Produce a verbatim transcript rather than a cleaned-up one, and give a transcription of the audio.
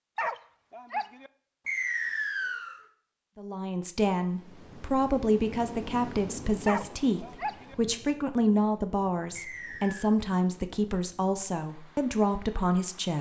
The lion's den, probably because the captives possess teeth, which frequently gnaw the bars, and sometimes the keepers also, had dropped upon his chest.